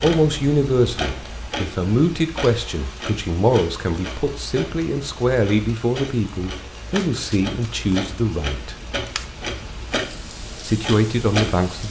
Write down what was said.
Almost universally, if a mooted question touching morals can be put simply and squarely before the people, they will see and choose the right. Situated on the banks of